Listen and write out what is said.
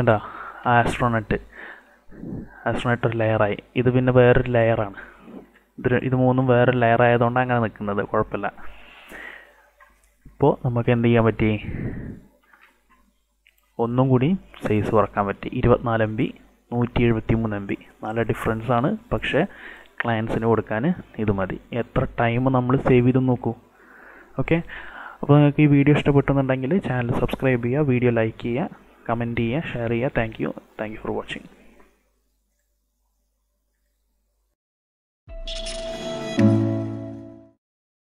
കണ്ടോ ആസ്ട്രോനട്ട് ഒരു ലെയറായി. ഇത് പിന്നെ വേറൊരു ലെയറാണ്. ഇത് മൂന്നും വേറൊരു ലെയർ ആയതുകൊണ്ട് അങ്ങനെ നിൽക്കുന്നത്, കുഴപ്പമില്ല. ഇപ്പോൾ നമുക്ക് എന്ത് ചെയ്യാൻ പറ്റി, ഒന്നും കൂടി സൈസ് കുറക്കാൻ പറ്റി. 24 MB 173 MB നല്ല ഡിഫറൻസാണ്. പക്ഷേ ക്ലയൻസിന് കൊടുക്കാൻ ഇത് മതി. എത്ര ടൈം നമ്മൾ സേവ് ചെയ്ത് നോക്കൂ. ഓക്കെ, അപ്പോൾ നിങ്ങൾക്ക് ഈ വീഡിയോ ഇഷ്ടപ്പെട്ടെന്നുണ്ടെങ്കിൽ ചാനൽ സബ്സ്ക്രൈബ് ചെയ്യുക, വീഡിയോ ലൈക്ക് ചെയ്യുക, കമൻറ്റ് ചെയ്യുക, ഷെയർ ചെയ്യുക. Thank you for watching.